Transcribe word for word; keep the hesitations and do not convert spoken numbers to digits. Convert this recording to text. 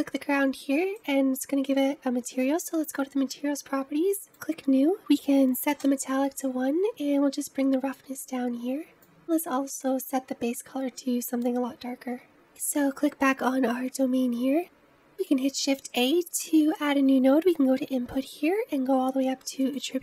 Click the ground here and it's going to give it a material. So let's go to the materials properties, click new. We can set the metallic to one and we'll just bring the roughness down here. Let's also set the base color to something a lot darker. So click back on our domain here. We can hit Shift A to add a new node. We can go to input here and go all the way up to attribute.